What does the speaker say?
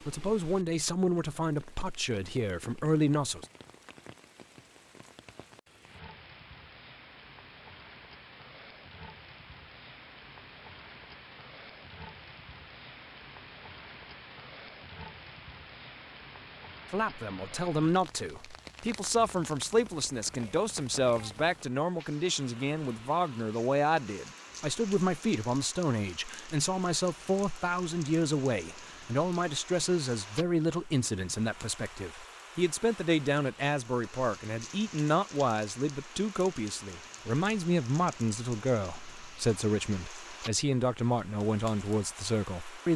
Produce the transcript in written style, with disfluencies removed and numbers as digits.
But suppose one day someone were to find a potsherd here from early Knossos. Flap them or tell them not to. People suffering from sleeplessness can dose themselves back to normal conditions again with Wagner the way I did. I stood with my feet upon the Stone Age and saw myself 4,000 years away, and all my distresses as very little incidents in that perspective. He had spent the day down at Asbury Park and had eaten not wisely but too copiously. Reminds me of Martin's little girl, said Sir Richmond, as he and Dr. Martineau went on towards the circle.